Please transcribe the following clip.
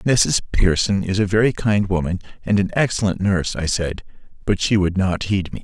"Mrs. Pearson is a very kind woman and an excellent nurse," I said, but she would not heed me.